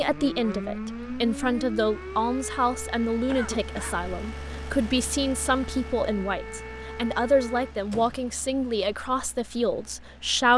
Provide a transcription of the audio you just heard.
At the end of it, in front of the almshouse and the lunatic asylum, could be seen some people in white, and others like them walking singly across the fields, shouting